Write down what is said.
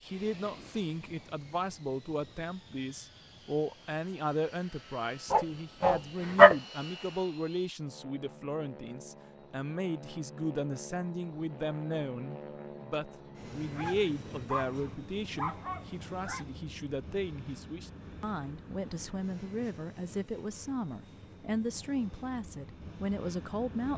He did not think it advisable to attempt this or any other enterprise till he had renewed amicable relations with the Florentines and made his good understanding with them known; but, with the aid of their reputation, he trusted he should attain his wish. Mind went to swim in the river as if it was summer, and the stream placid, when it was a cold mountain